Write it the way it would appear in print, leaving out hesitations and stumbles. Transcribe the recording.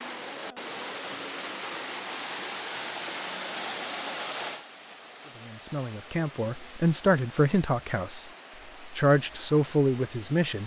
Smelling of camphor, and started for Hintock House. Charged so fully with his mission,